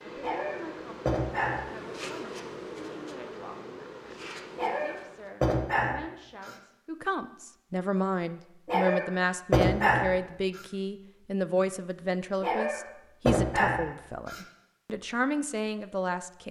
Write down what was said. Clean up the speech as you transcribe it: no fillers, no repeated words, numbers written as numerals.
Sir, the man shouts, "Who comes?" "Never mind," murmured the masked man who carried the big key in the voice of a ventriloquist. "He's a tough old fellow." A charming saying of the last king.